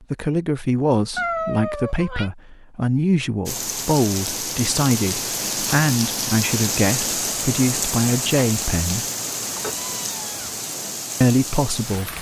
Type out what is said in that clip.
The calligraphy was, like the paper, unusual, bold, decided, and, I should have guessed, produced by a J pen. Barely possible